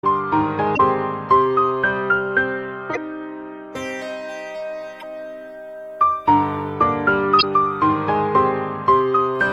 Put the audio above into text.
(no speech)